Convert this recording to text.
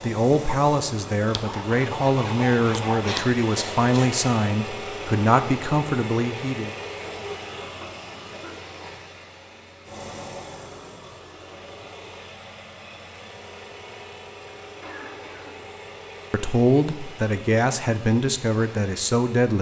The old palace is there, but the great hall of mirrors where the treaty was finally signed could not be comfortably heated. We are told that a gas had been discovered that is so deadly